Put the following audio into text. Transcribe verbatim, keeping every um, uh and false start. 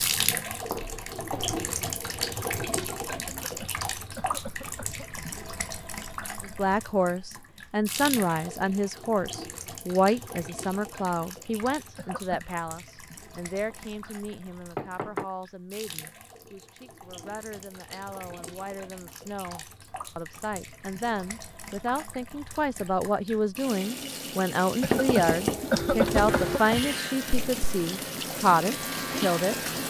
Black horse, and sunrise on his horse, white as a summer cloud. He went into that palace, and there came to meet him in the copper halls a maiden whose cheeks were redder than the aloe and whiter than the snow, out of sight. And then, without thinking twice about what he was doing, went out into the yard, picked out the finest sheep he could see, caught it, killed it,